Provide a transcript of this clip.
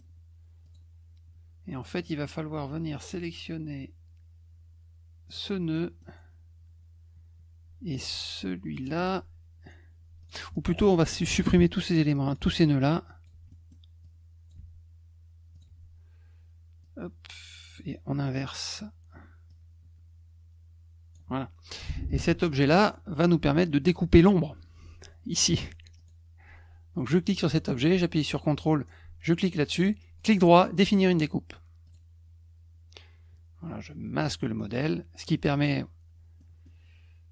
Et en fait, il va falloir venir sélectionner ce nœud et celui-là. Ou plutôt, on va supprimer tous ces éléments, hein, tous ces nœuds-là. Hop, et on inverse. Voilà. Et cet objet-là va nous permettre de découper l'ombre, ici. Donc je clique sur cet objet, j'appuie sur CTRL, je clique là-dessus, clic droit, définir une découpe. Voilà, je masque le modèle, ce qui permet